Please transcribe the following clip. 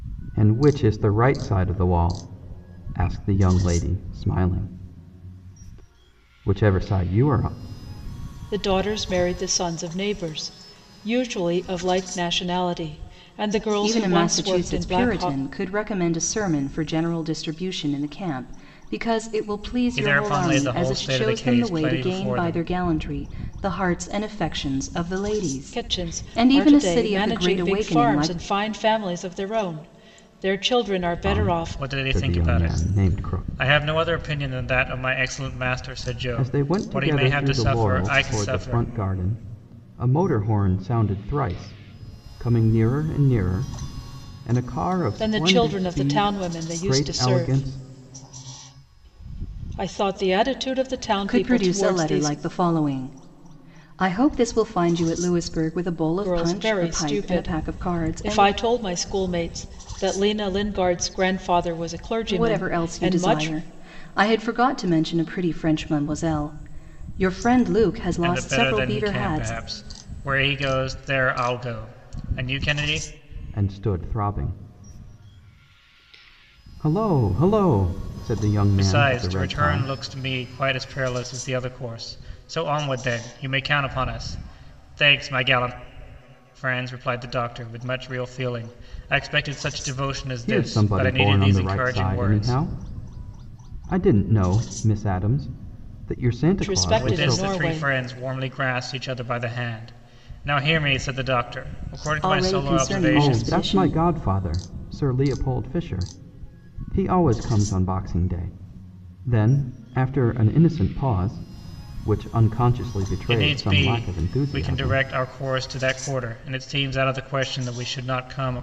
"And which is the right side of the wall?" asked the young lady, smiling. "Whichever side you are on." The daughters married the sons of neighbors, usually of like nationality, and the girls who once worked in Black Hawk... Even a Massachusetts Puritan could recommend a sermon for general distribution in the camp, because it will please your whole army as it shows them the way to gain by their gallantry the hearts and affections of the ladies. Kitchens and even a city of the Great Awakening farms and fine families of their own. Their children are better off. What did he think about it? I have no other opinion than that of my excellent master, said Joe. As they went what he may have to suffer, I can suffer. The front garden, a motor horn sounded thrice, coming nearer and nearer, and a car of then the children of the town women they used to serve. I thought the attitude of the town people could produce a letter like the following. I hope this will find you at Lewisburg with a bowl of punch, a pipe, and a pack of cards. If I told my schoolmates that Lena Lingard's grandfather was a clergyman, whatever else you desire, I had forgot to mention a pretty French mademoiselle. Your friend Luke has lost several beaver hats. Perhaps. Where he goes, there I'll go. And you, Kennedy? And stood throbbing. "Hello, hello," said the young man. Besides, the return looks to me quite as perilous as the other course. So onward then, you may count upon us. Thanks, my gallant friends, replied the doctor with much real feeling. I expected such devotion as this, but I needed these encouraging words. Anyhow. I didn't know, Miss Adams, that your Santa Claus was with this, the three friends warmly grasped each other by the hand. Now hear me, said the doctor. According to my solo observations... Oh, that's my godfather, Sir Leopold Fisher. He always comes on Boxing Day. Then, after an innocent pause, which unconsciously betrayed some lack of enthusiasm, we can direct our course to that quarter, and it seems out of the question that we should not come